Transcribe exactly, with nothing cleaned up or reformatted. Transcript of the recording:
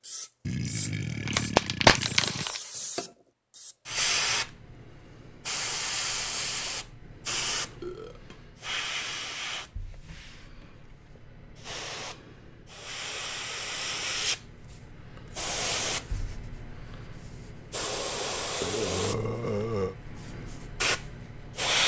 (no speech)